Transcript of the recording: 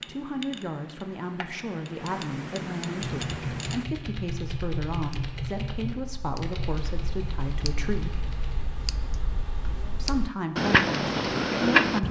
200 yards from the ambush shore of the avenue it ran into, and 50 paces further on, Zeb came to a spot where the horse had stood tied to a tree. For some time following, the old hunter